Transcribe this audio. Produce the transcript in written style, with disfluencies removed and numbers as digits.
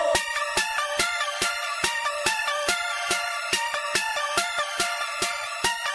(no speech)